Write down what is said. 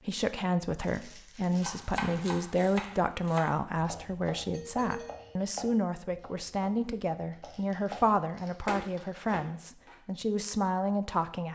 He shook hands with her, and Mrs. Putney, who was there with Dr. Morrell, asked her where she had sat. Miss Sue Northwick were standing together near her father and a party of her friends, and she was smiling and talking